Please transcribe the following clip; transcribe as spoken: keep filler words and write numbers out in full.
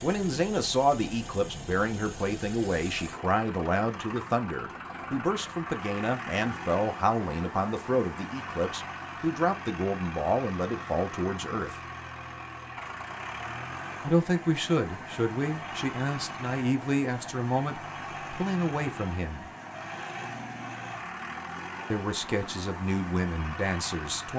When Inzana saw the Eclipse bearing her plaything away, she cried aloud to the Thunder, who burst from Pegāna and fell howling upon the throat of the Eclipse, who dropped the golden ball and let it fall towards Earth. "I don't think we should, should we?" she asked naively after a moment, pulling away from him. There were sketches of nude women, dancers,